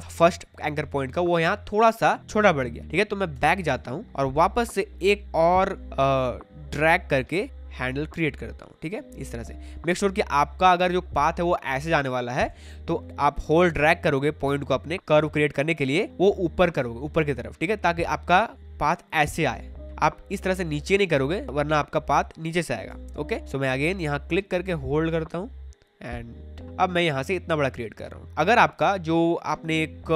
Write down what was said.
First anchor point का वो यहाँ थोड़ा सा छोटा बढ़ गया। ठीक है, तो मैं बैक जाता हूँ और वापस से एक और ड्रैग करके हैंडल क्रिएट करता हूँ। ठीक है, इस तरह से मेक श्योर कि आपका अगर जो पाथ है वो ऐसे जाने वाला है तो आप होल्ड ड्रैग करोगे पॉइंट को अपने कर्व क्रिएट करने के लिए, वो ऊपर करोगे, ऊपर की तरफ। ठीक है, ताकि आपका पाथ ऐसे आए। आप इस तरह से नीचे नहीं करोगे वरना आपका पाथ नीचे से आएगा। ओके, सो मैं अगेन यहाँ क्लिक करके होल्ड करता हूँ एंड अब मैं यहाँ से इतना बड़ा क्रिएट कर रहा हूँ। अगर आपका जो आपने एक